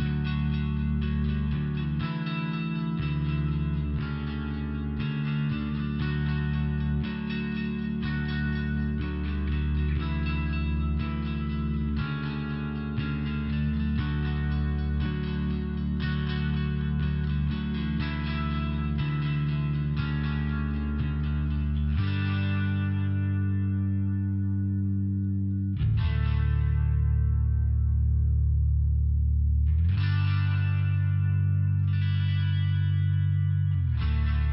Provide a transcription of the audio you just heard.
(no speech)